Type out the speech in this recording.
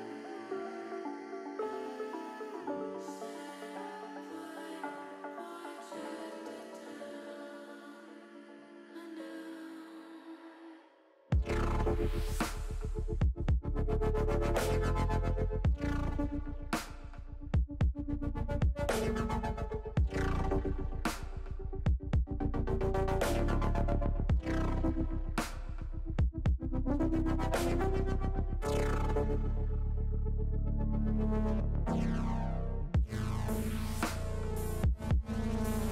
(no speech)